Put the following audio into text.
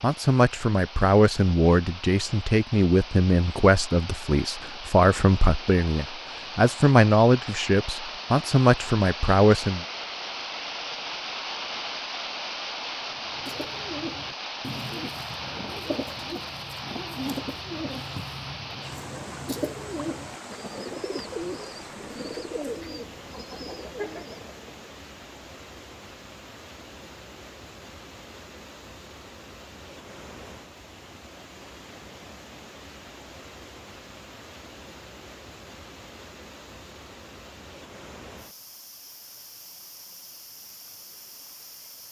Not so much for my prowess in war did Jason take me with him in quest of the fleece, far from Pathurnia. As for my knowledge of ships, not so much for my prowess in...